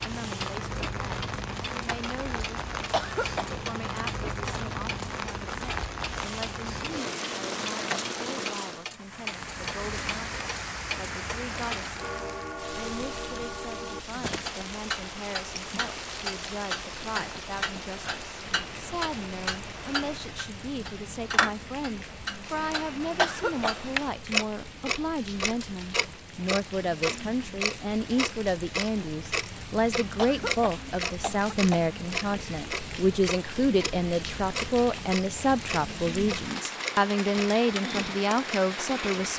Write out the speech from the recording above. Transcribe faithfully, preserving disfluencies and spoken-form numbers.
A numbing lace to her head. It made no resistance, performing acts with the same awful consent, unless indeed I was not in full vibe of contentment for golden apples, like the three goddesses, and amidst this self-defiance the handsome Paris himself, who would judge the prize without injustice. Sad no, unless it should be for the sake of my friend, for I have never seen a more polite, a more obliging gentleman. Northward of this country, and eastward of the Andes, lies the great bulk of the South American continent, which is included in the tropical and the subtropical regions. Having been laid in front of the alcove, supper was